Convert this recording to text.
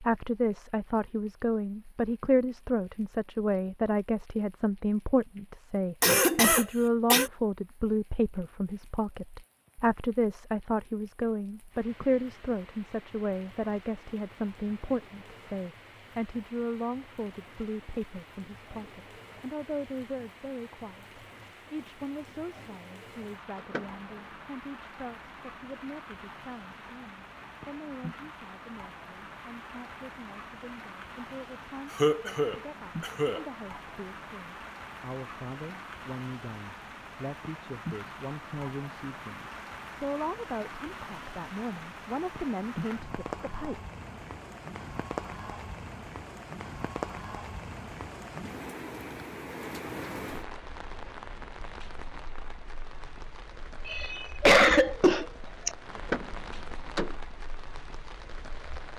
After this I thought he was going, but he cleared his throat in such a way that I guessed he had something important to say, and he drew a long folded blue paper from his pocket. After this I thought he was going, but he cleared his throat in such a way that I guessed he had something important to say, and he drew a long folded blue paper from his pocket. And although they were very quiet, each one was so sorry to lose Raggedy Andy, and each felt that he would never be found again. Then they went inside the nursery and sat looking out the window until it was time for them to get up and the host to his school. Our Father, when we die, let each of us 1,000 sequins. So along about 10 o'clock that morning, one of the men came to fix the pipe.